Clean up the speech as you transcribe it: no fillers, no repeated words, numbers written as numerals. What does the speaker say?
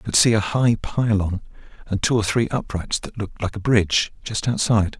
could see a high pylon and 2 or 3 uprights that looked like a bridge just outside.